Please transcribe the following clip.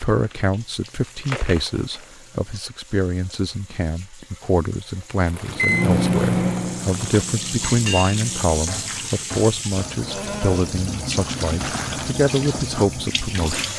her accounts at 15 paces of his experiences in camp, in quarters, in Flanders, and elsewhere, of the difference between line and column, of forced marches, billeting, and such like, together with his hopes of promotion.